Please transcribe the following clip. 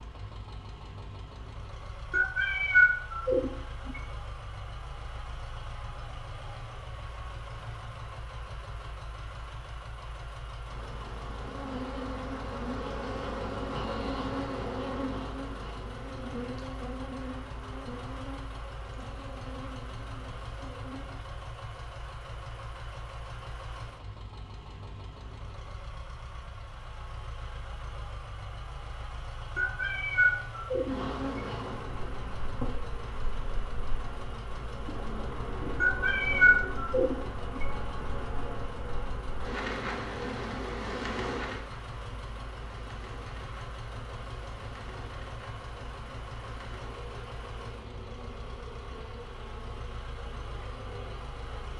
(no speech)